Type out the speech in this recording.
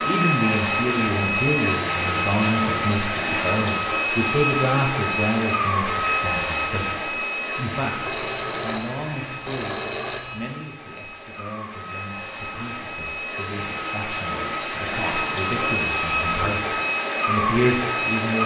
Even the inferior interiors from the vines of most of the birds were photographed as well as the most expensive silks. In fact, the enormous frills many of the extra birds invented repeated this the latest fashion, at a cost ridiculous in comparison, and appeared even more